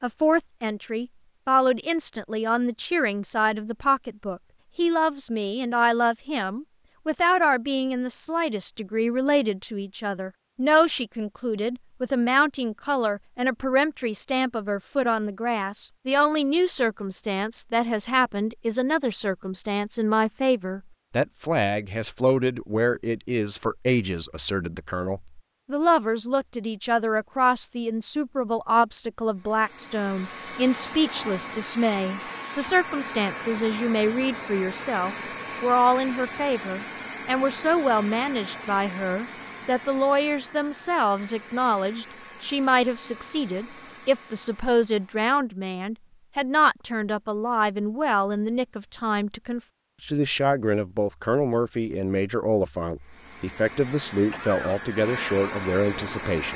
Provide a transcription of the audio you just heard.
A fourth entry followed instantly on the cheering side of the pocketbook: "He loves me, and I love him, without our being in the slightest degree related to each other. No," she concluded, with a mounting color and a peremptory stamp of her foot on the grass, "the only new circumstance that has happened is another circumstance in my favor." "That flag has floated where it is for ages," asserted the Colonel. The lovers looked at each other across the insuperable obstacle of Blackstone, in speechless dismay. The circumstances, as you may read for yourself, were all in her favor, and were so well managed by her that the lawyers themselves acknowledged she might have succeeded if the supposed drowned man had not turned up alive and well in the nick of time to confirm. To the chagrin of both Colonel Murphy and Major Oliphant, the effect of the salute fell altogether short of their anticipation.